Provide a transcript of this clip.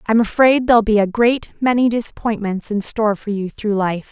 I'm afraid there'll be a great many disappointments in store for you through life.